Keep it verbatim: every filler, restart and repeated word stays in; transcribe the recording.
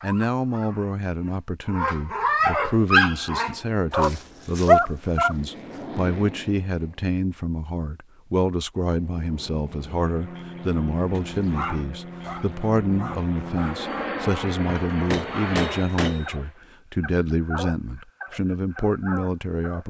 And now Marlborough had an opportunity of proving the sincerity of those professions by which he had obtained from a heart, well described by himself as harder than a marble chimney-piece, the pardon of an offence such as might have moved even a gentle nature to deadly resentment. Of important military operations